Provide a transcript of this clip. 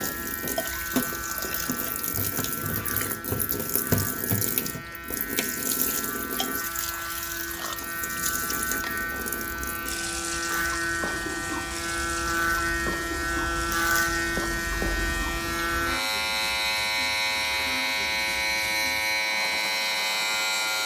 (no speech)